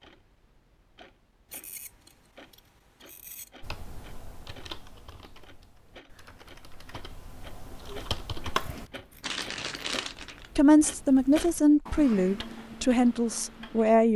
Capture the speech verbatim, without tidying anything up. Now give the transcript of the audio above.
Commenced the magnificent prelude to Handel's Where Are You?